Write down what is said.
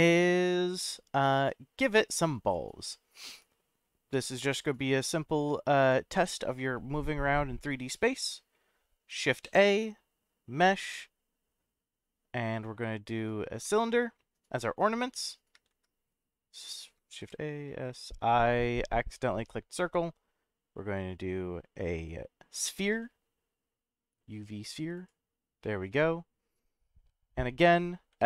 is give it some balls. This is just going to be a simple test of your moving around in 3D space. Shift A, mesh, and we're going to do a cylinder as our ornaments. Shift A, S. I accidentally clicked circle. We're going to do a sphere, UV sphere. There we go. And again,